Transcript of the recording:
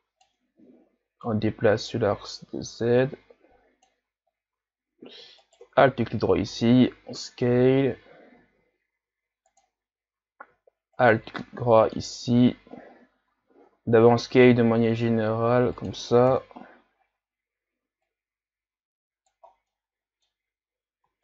On déplace sur l'axe de Z. Alt clic droit ici, on scale. Alt clic droit ici. D'abord on scale de manière générale comme ça.